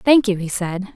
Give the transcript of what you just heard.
"Thank you," he said.